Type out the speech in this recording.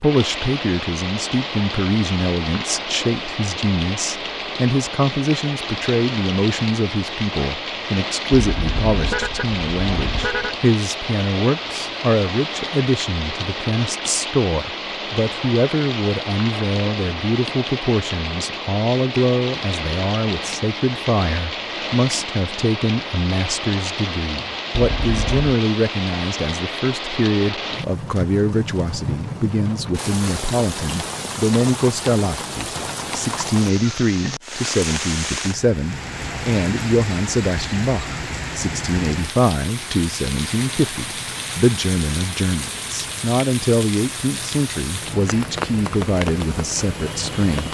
Polish patriotism steeped in Parisian elegance shaped his genius, and his compositions portrayed the emotions of his people in exquisitely polished tonal language. His piano works are a rich addition to the pianist's store, but whoever would unveil their beautiful proportions, all aglow as they are with sacred fire, must have taken a master's degree. What is generally recognized as the first period of clavier virtuosity begins with the Neapolitan Domenico Scarlatti, 1683 to 1757, and Johann Sebastian Bach, 1685 to 1750, the German of Germans. Not until the 18th century was each key provided with a separate string.